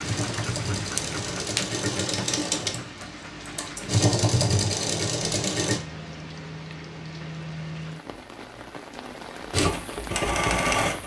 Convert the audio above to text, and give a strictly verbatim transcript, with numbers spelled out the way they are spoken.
(no speech)